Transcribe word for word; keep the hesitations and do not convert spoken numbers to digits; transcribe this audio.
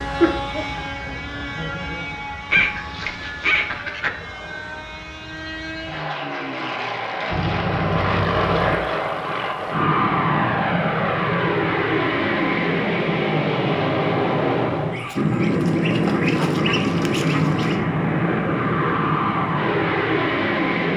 (no speech)